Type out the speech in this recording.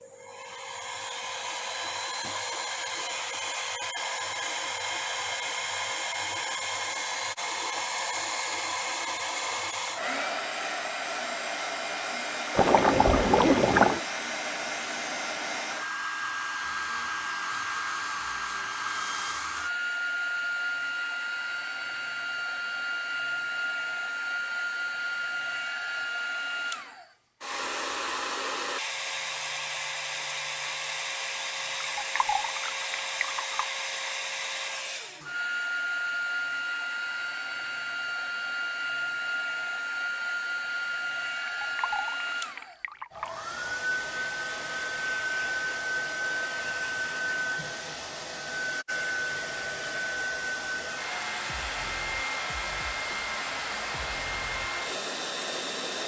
(no speech)